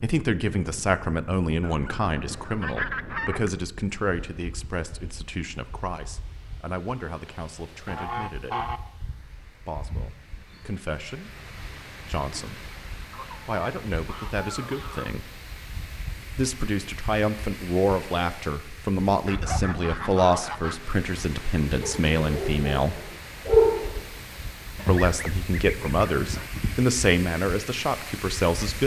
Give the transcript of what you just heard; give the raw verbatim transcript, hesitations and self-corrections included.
I think that giving the sacrament only in one kind is criminal, because it is contrary to the expressed institution of Christ, and I wonder how the Council of Trent admitted it. Boswell. Confession? Johnson. Why, I don't know, but that is a good thing. This produced a triumphant roar of laughter from the motley assembly of philosophers, printers, and dependents, male and female. For less than he can get from others, in the same manner as the shopkeeper sells his goods.